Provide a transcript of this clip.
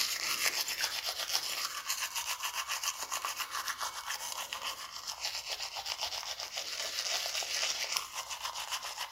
(no speech)